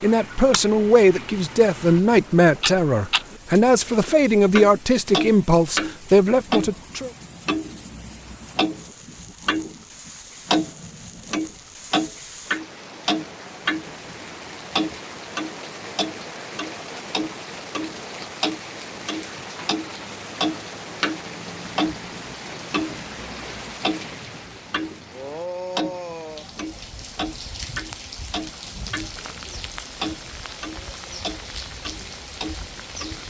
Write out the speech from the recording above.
in that personal way that gives death a nightmare terror. And as for the fading of the artistic impulse, they have left not a trace.